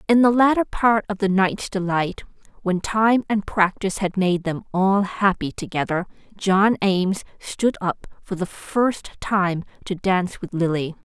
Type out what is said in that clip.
In the latter part of the night's delight, when time and practice had made them all happy together, John Ames stood up for the first time to dance with Lily.